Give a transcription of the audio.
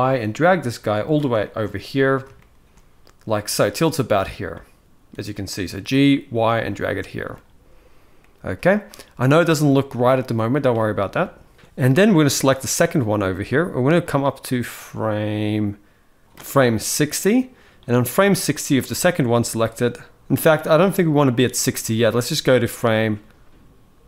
and drag this guy all the way over here, like so. Tilts about here, as you can see. So G, Y, and drag it here. Okay, I know it doesn't look right at the moment, don't worry about that. And then we're going to select the second one over here. We're going to come up to frame 60. And on frame 60 of the second one selected, in fact, I don't think we want to be at 60 yet. Let's just go to frame